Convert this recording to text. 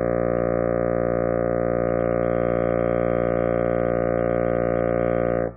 (no speech)